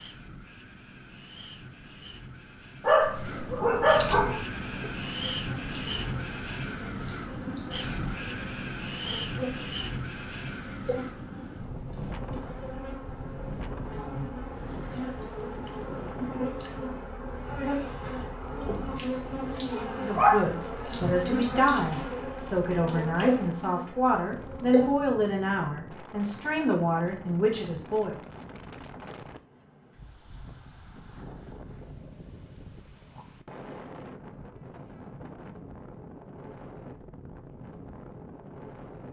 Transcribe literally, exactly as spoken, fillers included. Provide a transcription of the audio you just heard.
Of goods that are to be dyed, soak it overnight in soft water, then boil it an hour, and strain the water in which it is boiled.